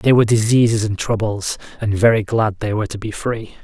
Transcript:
They were diseases and troubles, and very glad they were to be free.